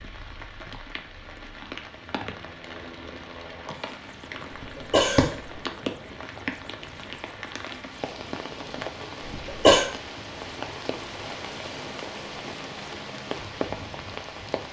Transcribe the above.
(no speech)